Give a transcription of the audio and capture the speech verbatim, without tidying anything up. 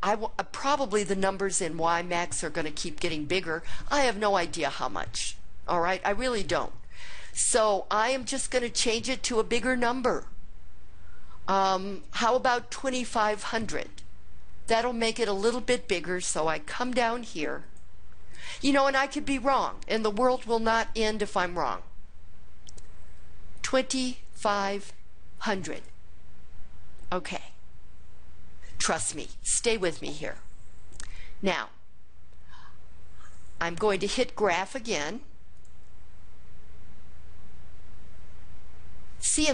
I w probably the numbers in Y max are going to keep getting bigger. I have no idea how much. All right, I really don't. So I am just going to change it to a bigger number. Um, how about twenty-five hundred? That'll make it a little bit bigger, so I come down here. You know, and I could be wrong, and the world will not end if I'm wrong. twenty-five hundred. Okay. Trust me. Stay with me here. Now, I'm going to hit graph again. See